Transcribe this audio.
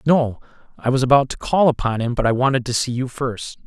No, I was about to call upon him, but I wanted to see you first.